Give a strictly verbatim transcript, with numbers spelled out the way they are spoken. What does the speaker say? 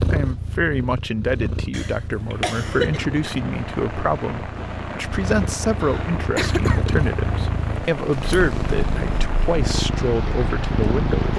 I am very much indebted to you, Doctor Mortimer, for introducing me to a problem which presents several interesting alternatives. I have observed that I twice strolled over to the window